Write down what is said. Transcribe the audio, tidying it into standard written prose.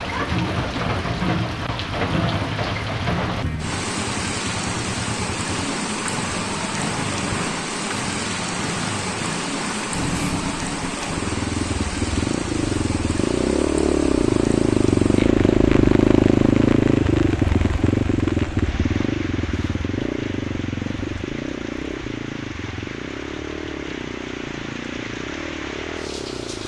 (no speech)